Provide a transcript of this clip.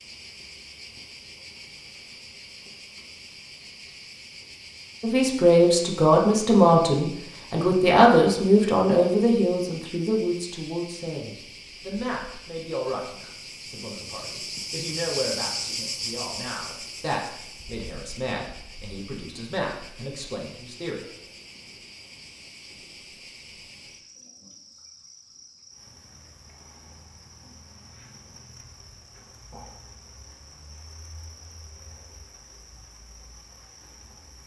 These braves to guard Mr. Martin, and with the others moved on over the hills and through the woods towards Salem. The map may be all right, said one of the party, if you know whereabouts you think we are now. That made Harris mad, and he produced his map and explained his theory.